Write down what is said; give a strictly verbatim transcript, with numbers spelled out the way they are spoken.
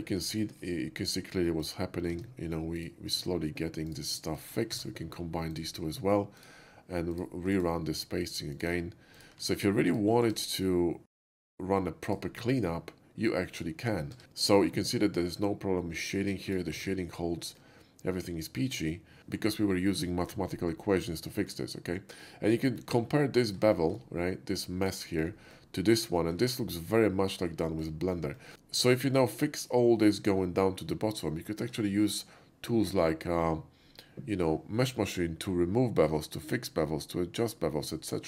You can see, you can see clearly what's happening. You know, we, we're slowly getting this stuff fixed. We can combine these two as well and rerun the spacing again. So if you really wanted to run a proper cleanup, you actually can. So you can see that there's no problem with shading here. The shading holds, everything is peachy, because we were using mathematical equations to fix this, okay? And you can compare this bevel, right, this mess here, to this one, and this looks very much like done with Blender. So if you now fix all this going down to the bottom, you could actually use tools like, uh, you know, Mesh Machine to remove bevels, to fix bevels, to adjust bevels, et cetera.